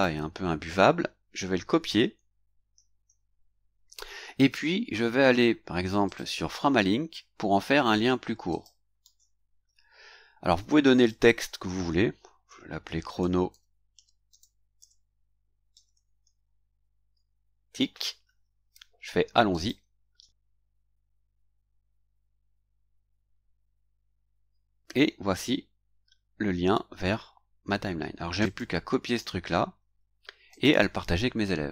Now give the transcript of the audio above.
est un peu imbuvable, je vais le copier. Et puis, je vais aller, par exemple, sur From a Link pour en faire un lien plus court. Alors, vous pouvez donner le texte que vous voulez. Je vais l'appeler chrono tic. Je fais allons-y. Et voici le lien vers ma timeline. Alors, j'ai plus qu'à copier ce truc-là et à le partager avec mes élèves.